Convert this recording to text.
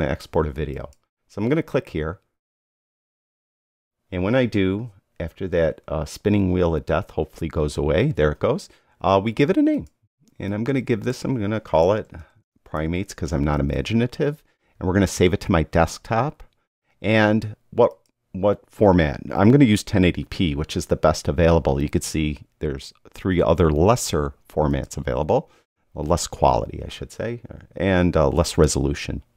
to export a video. So I'm going to click here. And when I do, after that spinning wheel of death hopefully goes away, there it goes, we give it a name. And I'm going to give this, I'm going to call it Primates because I'm not imaginative. And we're going to save it to my desktop. And what format? I'm going to use 1080p, which is the best available. You could see there's 3 other lesser formats available. Well, less quality, I should say, and less resolution.